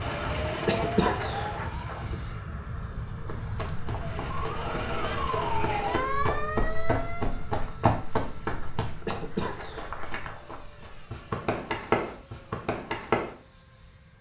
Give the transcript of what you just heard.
(no speech)